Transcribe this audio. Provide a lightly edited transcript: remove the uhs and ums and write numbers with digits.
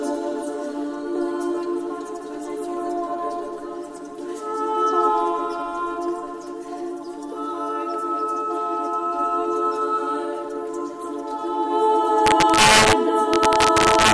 (no speech)